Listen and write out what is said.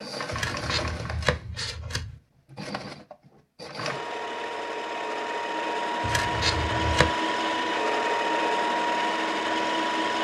(no speech)